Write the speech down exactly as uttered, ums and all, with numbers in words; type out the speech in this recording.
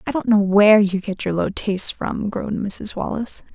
I don't know where you get your low taste from, groaned Missus Wallace.